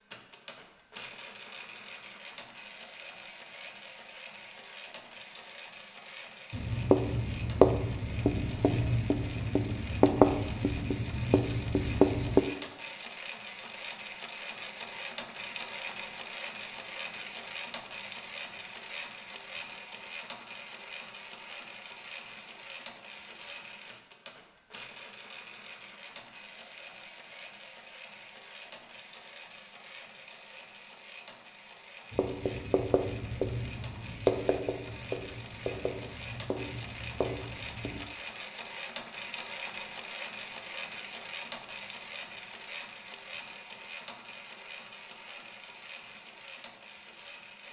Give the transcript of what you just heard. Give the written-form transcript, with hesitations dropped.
(no speech)